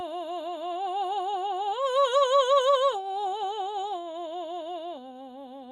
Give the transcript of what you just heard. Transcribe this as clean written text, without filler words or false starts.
(no speech)